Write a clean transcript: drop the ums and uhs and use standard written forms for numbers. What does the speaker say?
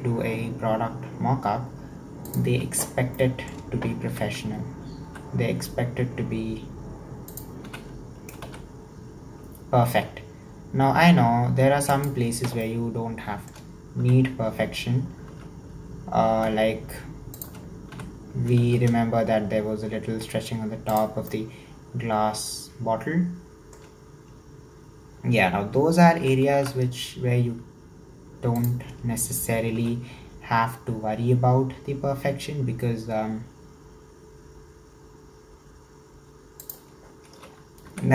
do a product mock-up, they expect it to be professional. They expect it to be perfect. Now I know there are some places where you don't need perfection. Like we remember that there was a little stretching on the top of the glass bottle. Yeah, now those are areas where you don't necessarily have to worry about the perfection, because